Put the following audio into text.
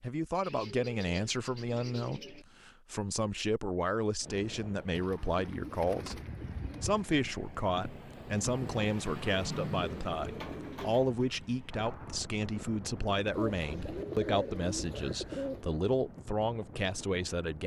Have you thought about getting an answer from the unknown? From some ship or wireless station that may reply to your calls? Some fish were caught, and some clams were cast up by the tide, all of which eked out the scanty food supply that remained. Click out the messages. The little throng of castaways that had